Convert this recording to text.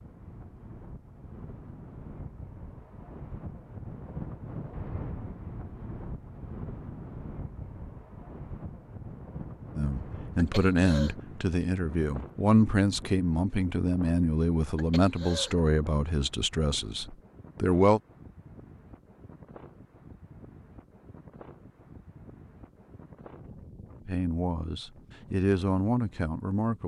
and put an end to the interview. One prince came mumping to them annually with a lamentable story about his distresses. Their wealth pain was, it is on one account remarkable.